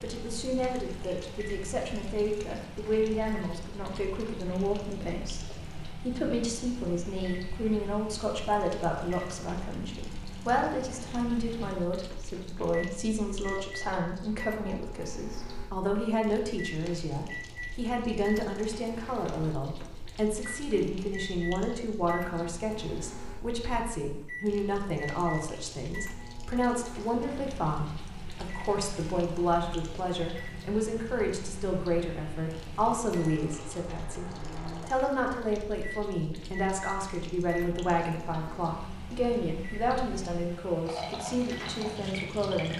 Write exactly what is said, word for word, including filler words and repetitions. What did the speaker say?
But it was soon evident that, with the exception of Dacre, the wearied animals could not go quicker than a walking pace. He put me to sleep on his knee, crooning an old Scotch ballad about the lochs of our country. "Well, it is time you did, my lord," said the boy, seizing his lordship's hand and covering it with kisses. Although he had no teacher as yet, he had begun to understand colour a little, and succeeded in finishing one or two watercolour sketches, which Patsy, who knew nothing at all of such things, pronounced wonderfully fine. Of course the boy blushed with pleasure, and was encouraged to still greater effort. "Also, Louise," said Patsy, "tell them not to lay a plate for me, and ask Oscar to be ready with the wagon at five o'clock." Gania, without understanding the cause, could see that the two friends were quarrelling,